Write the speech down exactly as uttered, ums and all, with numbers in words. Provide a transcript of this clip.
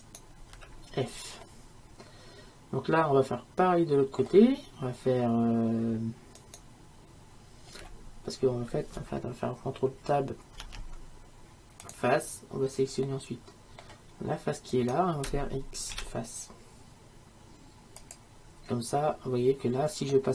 F. Donc là, on va faire pareil de l'autre côté. On va faire... Euh, parce qu'en fait, en fait, on va faire un contrôle tab face. On va sélectionner ensuite la face qui est là. On va faire X face. Comme ça, vous voyez que là, si je passe